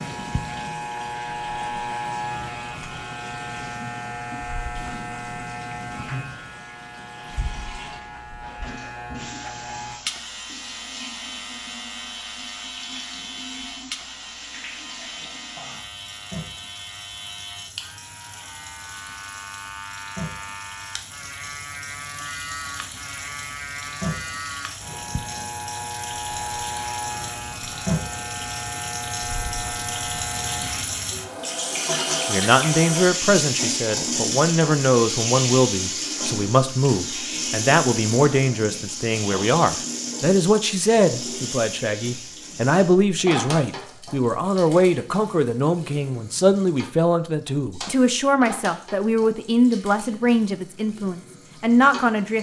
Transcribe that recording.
We are not in danger at present, she said, but one never knows when one will be, so we must move, and that will be more dangerous than staying where we are. That is what she said, replied Shaggy, and I believe she is right. We were on our way to conquer the Gnome King when suddenly we fell into the tube. To assure myself that we were within the blessed range of its influence, and not gone adrift